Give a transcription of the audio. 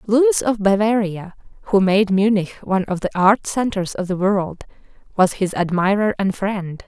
Lunz of Bavaria, who made Munich one of the art centers of the world, was his admirer and friend.